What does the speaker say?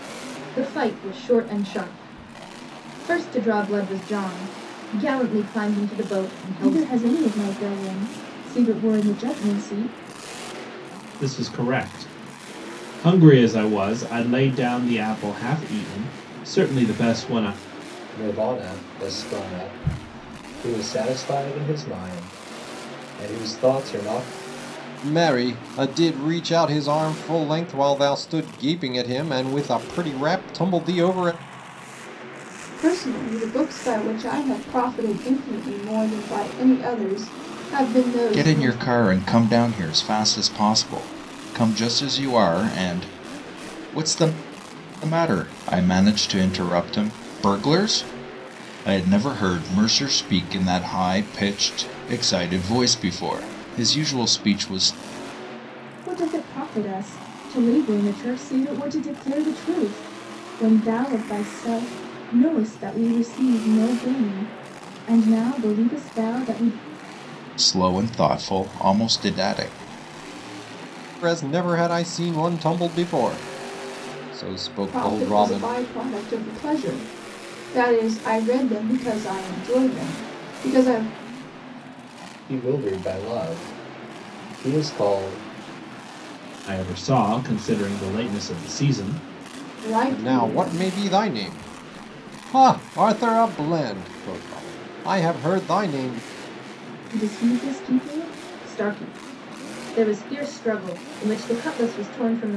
The fight was short and sharp. First to draw blood was John. He gallantly climbed into the boat and held... Neither has any of my brethren, save it were in the judgment seat. This is correct. Hungry as I was, I laid down the apple half-eaten, certainly the best one Nirvana was sprung up, who was satisfied in his mind, and whose thoughts are not... Marry, did reach out his arm full length while thou stood gaping at him, and with a pretty rap tumbled thee over it. Personally, the books by which I have profited infinitely more than by any others have been those... Get in your car and come down here as fast as possible. Come just as you are, and... What's the matter? I managed to interrupt him. Burglars? I had never heard Mercer speak in that high-pitched, excited voice before. His usual speech was... What doth it profit us to labor in the church seat or to declare the truth, when thou of thyself knowest that we receive no gain, and now believest thou that we... Slow and thoughtful, almost didactic. As never had I seen one tumbled before. So spoke old Robin. Profit was a byproduct of the pleasure. That is, I read them because I enjoyed them, because I... Bewildered by love. He is called... I ever saw, considering the lateness of the season. Right. Now, what may be thy name? Ha! Arthur a Bland, quoth Robin. I have heard thy name. To deceive this people? Starkey. There was fierce struggle, in which the cutlass was torn from the